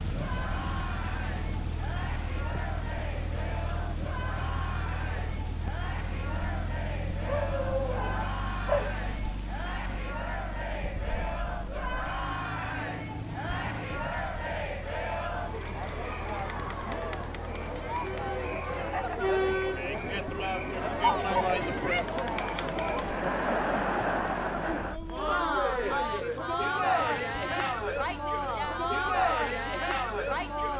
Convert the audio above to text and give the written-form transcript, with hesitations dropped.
(no speech)